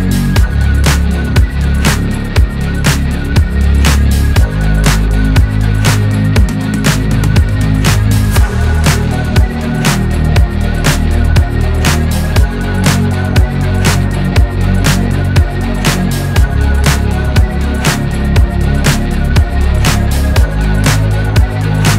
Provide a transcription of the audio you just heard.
(no speech)